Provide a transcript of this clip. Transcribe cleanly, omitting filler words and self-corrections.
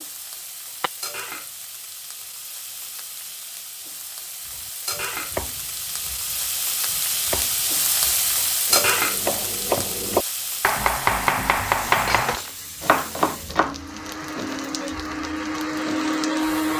(no speech)